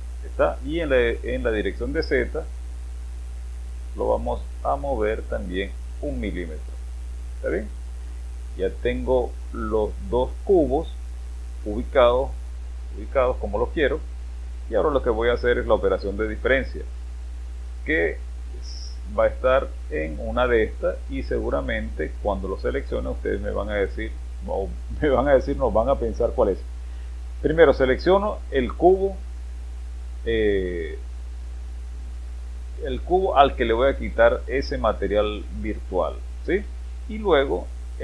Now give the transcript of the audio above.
está, y en la dirección de Z lo vamos a mover también 1 milímetro. ¿Está bien? Ya tengo los dos cubos ubicados como los quiero, y ahora lo que voy a hacer es la operación de diferencia, que va a estar en una de estas, y seguramente cuando lo seleccione ustedes me van a decir, nos van a pensar cuál es. Primero selecciono el cubo al que le voy a quitar ese material virtual, ¿sí? Y luego